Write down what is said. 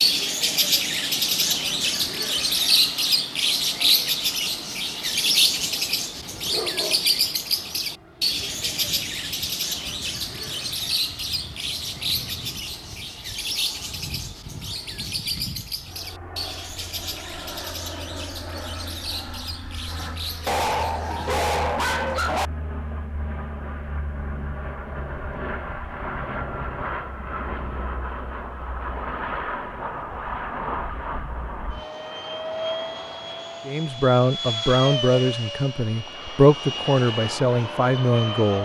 James Brown of Brown Brothers and Company broke the corner by selling 5 million gold.